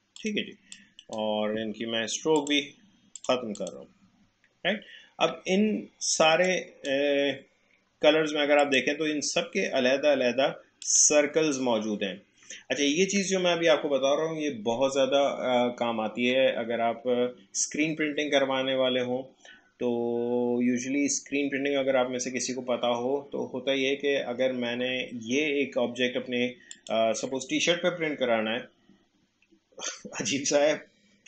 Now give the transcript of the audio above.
ठीक है जी, और इनकी मैं स्ट्रोक भी ख़त्म कर रहा हूँ, राइट। अब इन सारे कलर्स में अगर आप देखें तो इन सब के अलग-अलग सर्कल्स मौजूद हैं। अच्छा, ये चीज़ जो मैं अभी आपको बता रहा हूँ ये बहुत ज़्यादा काम आती है अगर आप स्क्रीन प्रिंटिंग करवाने वाले हों। तो यूजुअली स्क्रीन प्रिंटिंग अगर आप में से किसी को पता हो तो होता ये कि अगर मैंने ये एक ऑब्जेक्ट अपने सपोज टी शर्ट पे प्रिंट कराना है, अजीब सा है,